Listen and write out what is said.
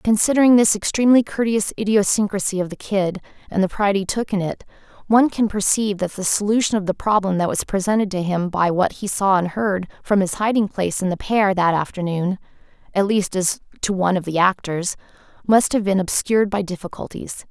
Considering this extremely courteous idiosyncrasy of the kid and the pride he took in it, one can perceive that the solution of the problem that was presented to him by what he saw and heard from his hiding place in the pear that afternoon, at least as to one of the actors, must have been obscured by difficulties.